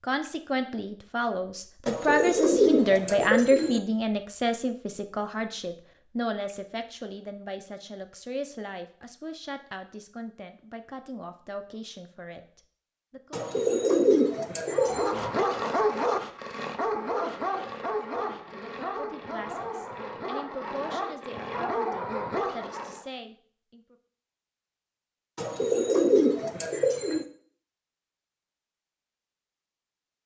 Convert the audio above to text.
Consequently, it follows that progress is hindered by underfeeding and excessive physical hardship, no less effectually than by such a luxurious life as will shut out discontent by cutting off the occasion for it. The property classes, and in proportion as they are property, that is to say, in